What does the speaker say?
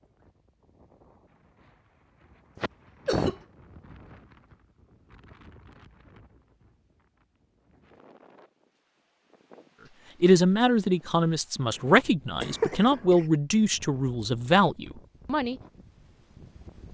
It is a matter that economists must recognize, but cannot well reduce to rules of value. Money